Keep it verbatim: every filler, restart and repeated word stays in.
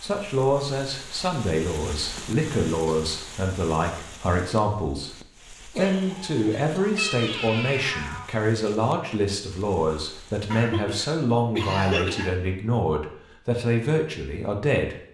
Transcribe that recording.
Such laws as Sunday laws, liquor laws, and the like are examples. Then, too, every state or nation carries a large list of laws that men have so long violated and ignored that they virtually are dead.